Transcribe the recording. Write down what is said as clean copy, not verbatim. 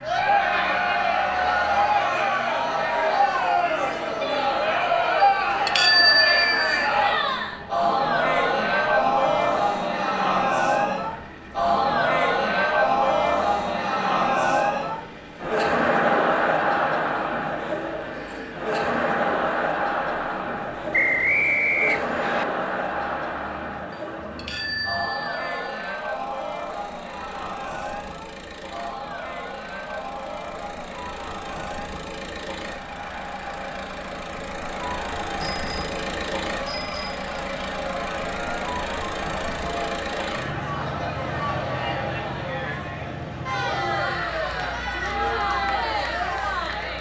(no speech)